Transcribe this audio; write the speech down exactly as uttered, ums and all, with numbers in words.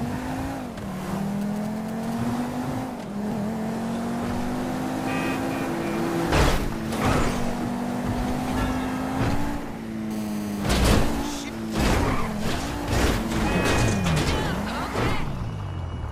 (no speech)